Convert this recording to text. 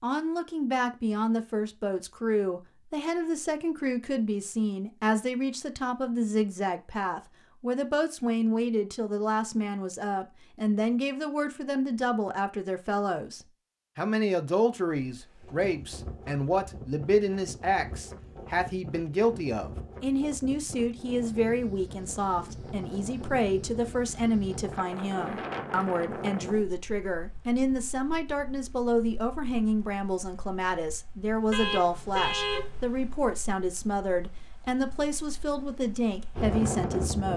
On looking back beyond the first boat's crew, the head of the second crew could be seen as they reached the top of the zigzag path, where the boatswain waited till the last man was up, and then gave the word for them to double after their fellows. How many adulteries, rapes, and what libidinous acts hath he been guilty of? In his new suit he is very weak and soft, an easy prey to the first enemy to find him. Onward, and drew the trigger, and in the semi-darkness below the overhanging brambles and clematis there was a dull flash. The report sounded smothered, and the place was filled with a dank, heavy-scented smoke.